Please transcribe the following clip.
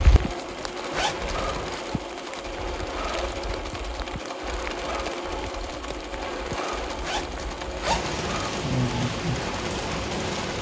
(no speech)